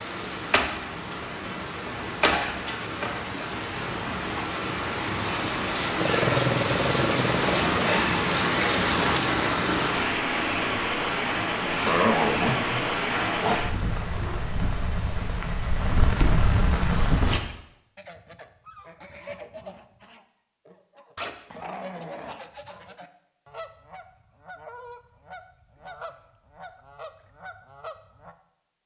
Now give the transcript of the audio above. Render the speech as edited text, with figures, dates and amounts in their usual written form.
(no speech)